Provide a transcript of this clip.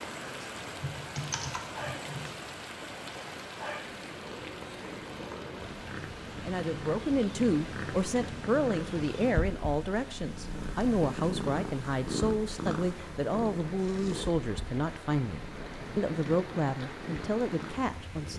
And either broken in two or sent hurling through the air in all directions. I know a house where I can hide so snugly that all the Boolooroo soldiers cannot find me. End of the rope ladder and tell it would catch once